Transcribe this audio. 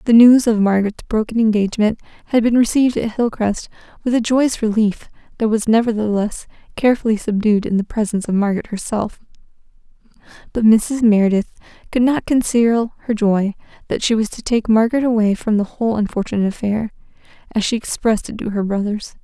The news of Margaret's broken engagement had been received at Hillcrest with a joyous relief that was nevertheless carefully subdued in the presence of Margaret herself. But Mrs. Meredith could not conceal her joy that she was to take Margaret away from the whole unfortunate affair, as she expressed it to her brothers.